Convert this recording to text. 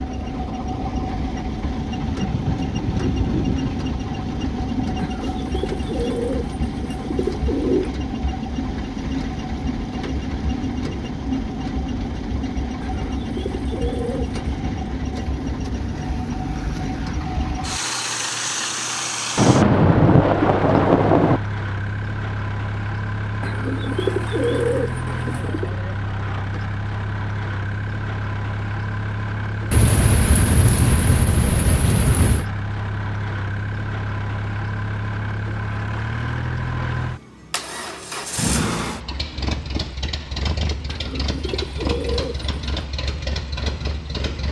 (no speech)